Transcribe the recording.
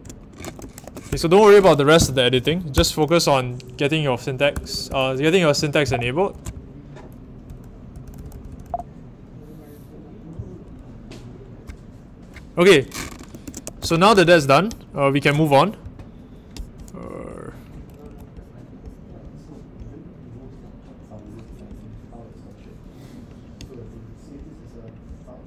Okay, so don't worry about the rest of the editing. Just focus on getting your syntax enabled. Okay, so now that that's done, we can move on.